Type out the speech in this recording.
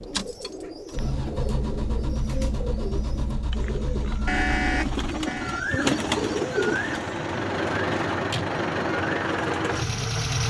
(no speech)